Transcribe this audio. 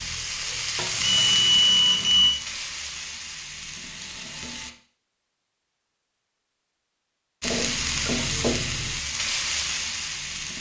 (no speech)